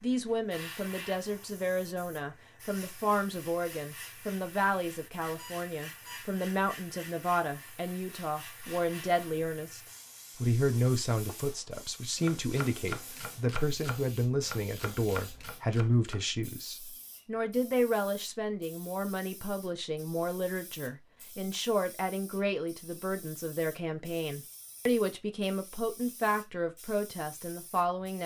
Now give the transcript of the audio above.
These women from the deserts of Arizona, from the farms of Oregon, from the valleys of California, from the mountains of Nevada and Utah were in deadly earnest. But he heard no sound of footsteps, which seemed to indicate that the person who had been listening at the door had removed his shoes. Nor did they relish spending more money publishing more literature, in short, adding greatly to the burdens of their campaign, which became a potent factor of protest in the following